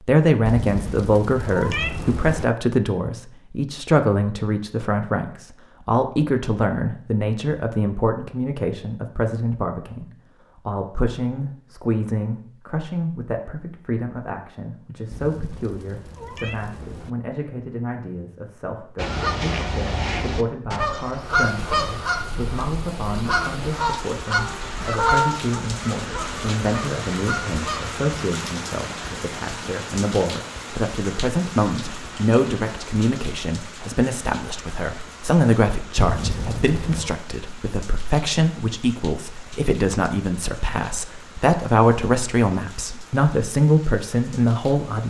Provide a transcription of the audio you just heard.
There they ran against the vulgar herd, who pressed up to the doors, each struggling to reach the front ranks, all eager to learn the nature of the important communication of President Barbicane, all pushing, squeezing, crushing with that perfect freedom of action which is so peculiar to masses when educated in ideas of self-government, supported by a hard strength, was modeled upon the strongest proportions of a 32-inch mortar. The inventor of the new paint associated himself with the caster and the borer, but up to the present moment, no direct communication has been established with her. Some lithographic charts have been constructed with a perfection which equals, if it does not even surpass, that of our terrestrial maps. Not a single person in the whole audience